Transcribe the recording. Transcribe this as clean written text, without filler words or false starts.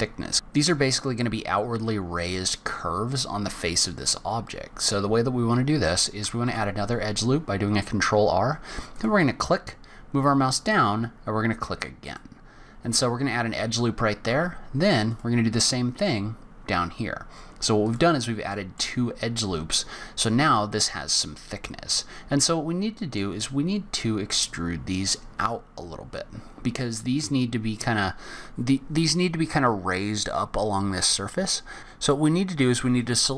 thickness. These are basically going to be outwardly raised curves on the face of this object. So the way that we want to do this is we want to add another edge loop by doing a Control-R. Then we're going to click, move our mouse down, and we're going to click again. And so we're going to add an edge loop right there. Then we're going to do the same thing down here. So what we've done is we've added 2 edge loops. So now this has some thickness. And so what we need to do is we need to extrude these out a little bit, because these need to be kind of raised up along this surface. So what we need to do is we need to select